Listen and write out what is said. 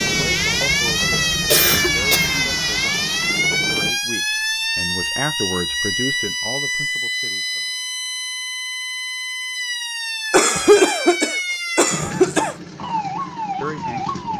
and was afterwards produced in all the principal cities of the country. Very anxious.